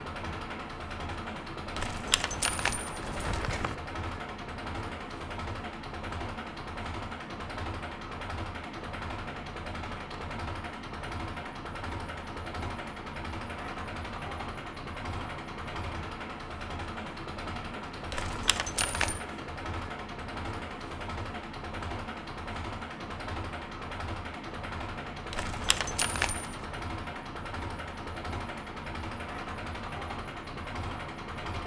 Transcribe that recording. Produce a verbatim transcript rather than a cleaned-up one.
(no speech)